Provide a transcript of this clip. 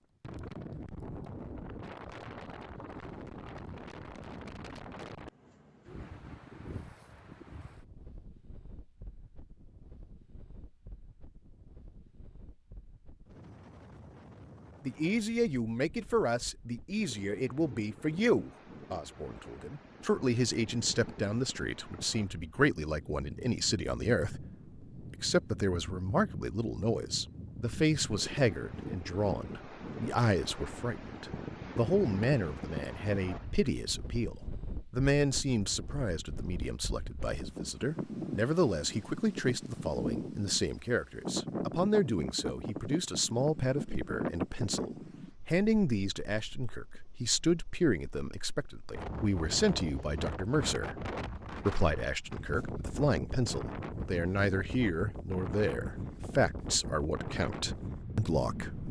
The easier you make it for us, the easier it will be for you, Osborn told him. Shortly, his agent stepped down the street, which seemed to be greatly like one in any city on the earth, except that there was remarkably little noise. The face was haggard and drawn. The eyes were frightened. The whole manner of the man had a piteous appeal. The man seemed surprised at the medium selected by his visitor. Nevertheless, he quickly traced the following in the same characters. Upon their doing so, he produced a small pad of paper and a pencil. Handing these to Ashton-Kirk, he stood peering at them expectantly. "We were sent to you by Dr. Mercer," replied Ashton-Kirk with a flying pencil. "They are neither here nor there. Facts are what count." And lock.